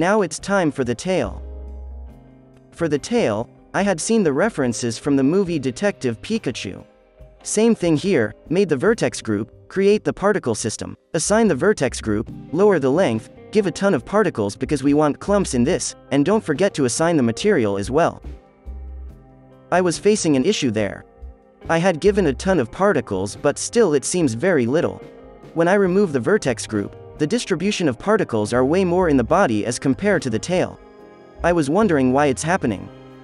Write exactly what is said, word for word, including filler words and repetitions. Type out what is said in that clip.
Now it's time for the tale. For the tale, I had seen the references from the movie Detective Pikachu. Same thing here, made the vertex group, create the particle system, assign the vertex group, lower the length, give a ton of particles because we want clumps in this, and don't forget to assign the material as well. I was facing an issue there. I had given a ton of particles, but still it seems very little. When I remove the vertex group, the distribution of particles are way more in the body as compared to the tail. I was wondering why it's happening.